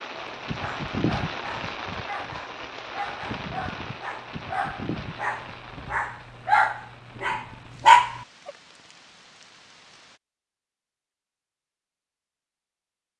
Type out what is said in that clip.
(no speech)